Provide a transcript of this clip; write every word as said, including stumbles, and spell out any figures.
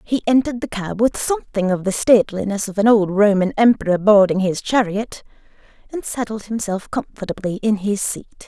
He entered the cab with something of the stateliness of an old Roman emperor boarding his chariot, and settled himself comfortably in his seat.